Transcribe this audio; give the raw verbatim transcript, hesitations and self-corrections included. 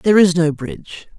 There is no bridge.